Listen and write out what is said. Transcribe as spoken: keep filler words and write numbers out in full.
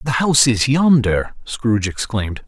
"The house is yonder," Scrooge exclaimed.